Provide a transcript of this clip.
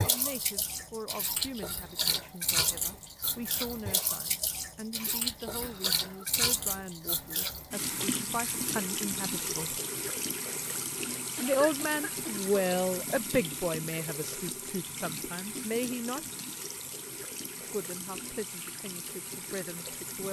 The natives or of human habitations, however, we saw no signs, and indeed the whole region was so dry and waterless as to be quite uninhabitable. And the old man, well, a big boy may have a sweet tooth sometimes, may he not? Good, and how pleasant a thing it is for brethren to dwell